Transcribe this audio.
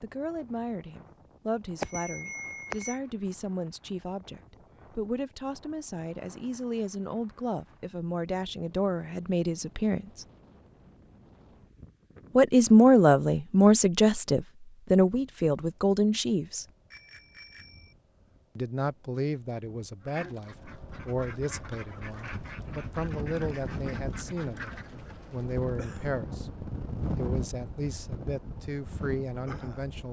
The girl admired him, loved his flattery, desired to be some one's chief object, but would have tossed him aside as easily as an old glove if a more dashing adorer had made his appearance. What is more lovely, more suggestive, than a wheat field with golden sheaves? Did not believe that it was a bad life or a dissipated one, but from the little that they had seen of it when they were in Paris, it was at least a bit too free and unconventional